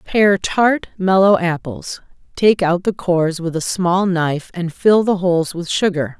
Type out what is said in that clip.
Pare tart, mellow apples. Take out the cores with a small knife and fill the holes with sugar.